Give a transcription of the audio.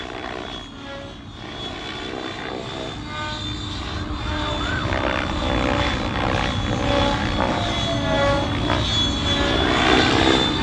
(no speech)